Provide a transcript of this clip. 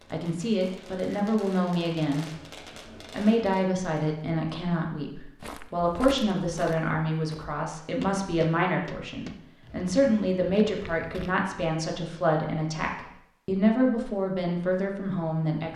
I can see it, but it never will know me again. I may die beside it, and I cannot weep. While a portion of the Southern Army was across, it must be a minor portion, and certainly the major part could not span such a flood and attack. He had never before been further from home than